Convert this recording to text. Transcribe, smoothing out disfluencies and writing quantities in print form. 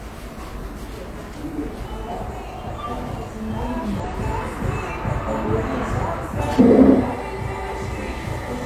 (no speech)